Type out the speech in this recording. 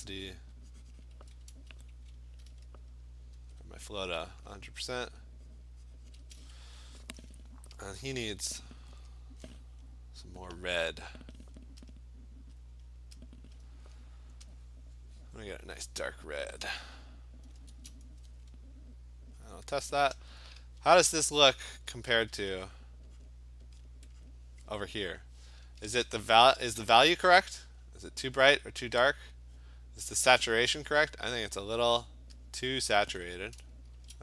Have my float 100%, and he needs some more red. We got a nice dark red. I'll test that. How does this look compared to over here? Is it the value correct? Is it too bright or too dark? Is the saturation correct? I think it's a little too saturated.